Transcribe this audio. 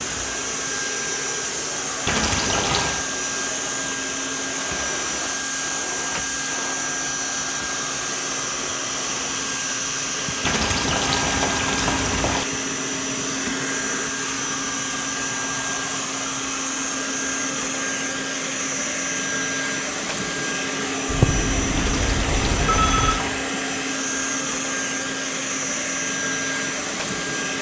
(no speech)